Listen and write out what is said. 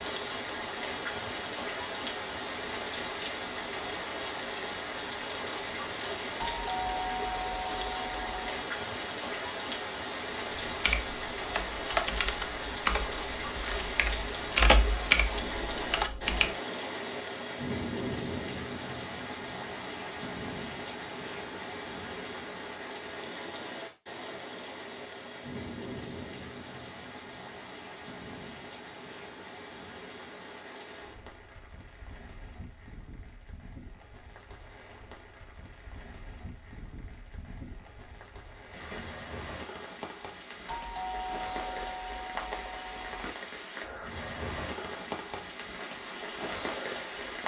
(no speech)